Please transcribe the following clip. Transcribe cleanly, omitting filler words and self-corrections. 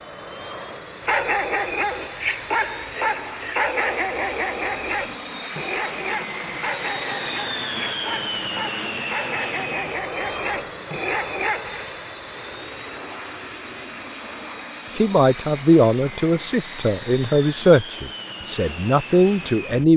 He might have the honour to assist her in her researches. Said nothing to any